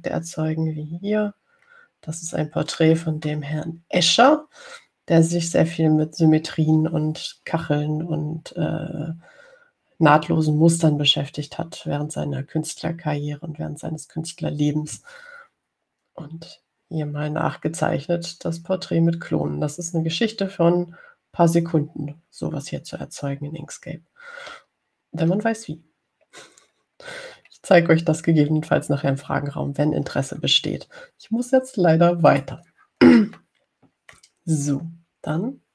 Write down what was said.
erzeugen, wie hier. Das ist ein Porträt von dem Herrn Escher, der sich sehr viel mit Symmetrien und Kacheln und nahtlosen Mustern beschäftigt hat während seiner Künstlerkarriere und während seines Künstlerlebens. Und hier mal nachgezeichnet das Porträt mit Klonen. Das ist eine Geschichte von ein paar Sekunden, sowas hier zu erzeugen in Inkscape. Wenn man weiß wie. Ich zeige euch das gegebenenfalls nachher im Fragenraum, wenn Interesse besteht. Ich muss jetzt leider weiter. So, dann